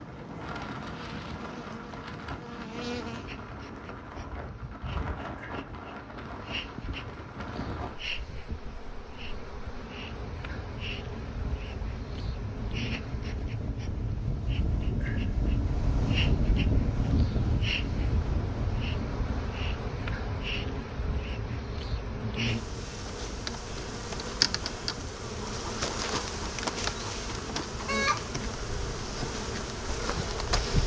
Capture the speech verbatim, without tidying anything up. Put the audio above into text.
(no speech)